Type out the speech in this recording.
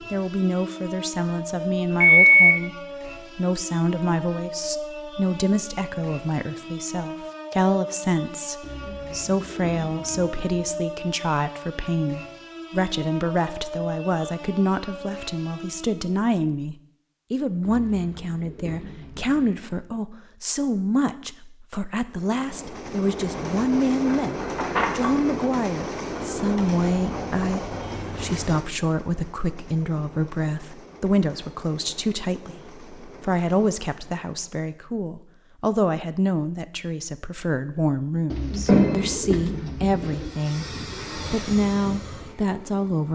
There will be no further semblance of me in my old home, no sound of my voice, no dimmest echo of my earthly self. Gall of sense, so frail, so piteously contrived for pain. Wretched and bereft though I was, I could not have left him while he stood denying me. Even one man counted there, counted for, oh, so much, for at the last there was just one man left, John Maguire. Some way She stopped short with a quick indraw of her breath. The windows were closed too tightly, for I had always kept the house very cool, although I had known that Teresa preferred warm rooms. You see everything, but now that's all over.